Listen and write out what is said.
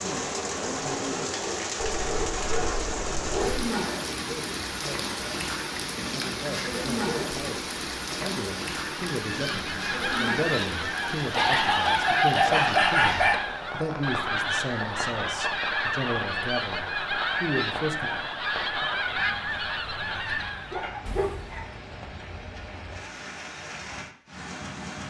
That youth was the same Marcellus, the general of cavalry, who were the first one.